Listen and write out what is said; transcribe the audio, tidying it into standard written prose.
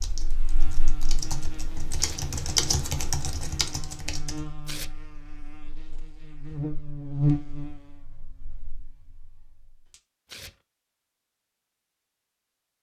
(no speech)